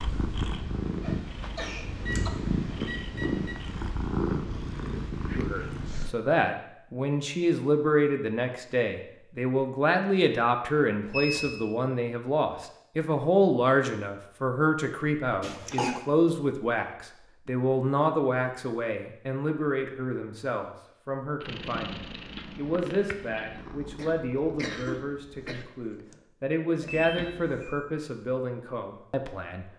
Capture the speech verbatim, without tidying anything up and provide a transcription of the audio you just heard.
So that, when she is liberated the next day, they will gladly adopt her in place of the one they have lost. If a hole large enough for her to creep out is closed with wax, they will gnaw the wax away and liberate her themselves from her confinement. It was this fact which led the old observers to conclude that it was gathered for the purpose of building comb. My plan